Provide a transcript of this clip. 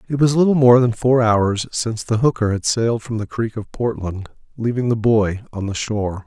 It was a little more than 4 hours since the hooker had sailed from the creek of Portland, leaving the boy on the shore.